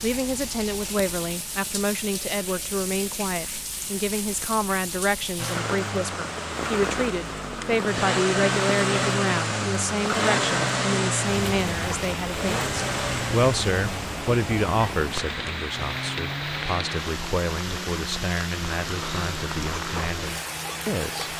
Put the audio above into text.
Leaving his attendant with Waverly, after motioning to Edward to remain quiet, and giving his comrade directions in a brief whisper, he retreated, favored by the irregularity of the ground, in the same direction and in the same manner as they had advanced. "Well, sir, what have you to offer?" said the English officer, positively quailing before the stern and manly front of the young commander. "Yes,